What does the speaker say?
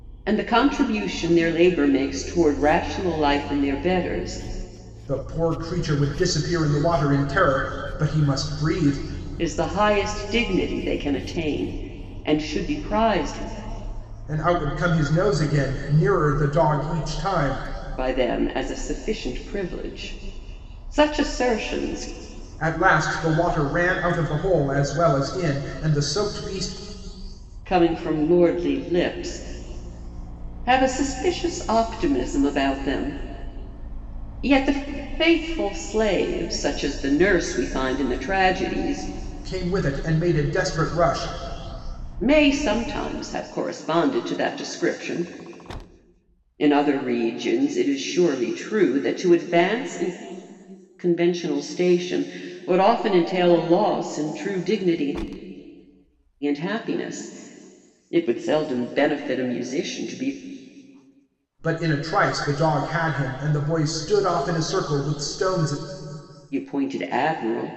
and the contribution their labor makes toward rational life in their betters. The poor creature would disappear in the water in terror, but he must breathe. Is the highest dignity they can attain, and should be prized. And out would come his nose again, nearer the dog each time. By them as a sufficient privilege. Such assertions. At last the water ran out of the hole as well as in, and the soaked beast, coming from lordly lips, have a suspicious optimism about them. Yet the faithful slaves, such as the nurse we find in the tragedies, came with it and made a desperate rush, may sometimes have corresponded to that description. In other regions, it is surely true that to advance in conventional station would often entail a loss in true dignity and happiness. It would seldom benefit a musician to be... But in a trice the dog had him, and the boys stood off in a circle with stones. You pointed admiral.